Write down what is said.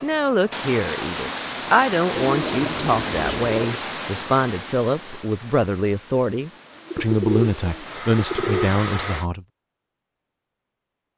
"Now look here, Edith, I don't want you to talk that way," responded Philip, with brotherly authority. During the balloon attack, Ernest took me down into the heart of